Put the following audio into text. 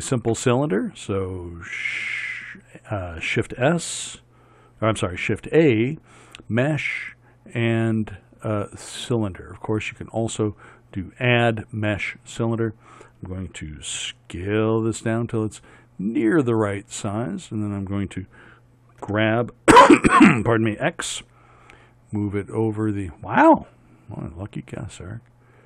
simple cylinder, so Shift A, mesh, and cylinder. Of course, you can also do add mesh cylinder. I'm going to scale this down till it's near the right size, and then I'm going to grab, pardon me, X, move it over the, wow, what a lucky guess, Eric.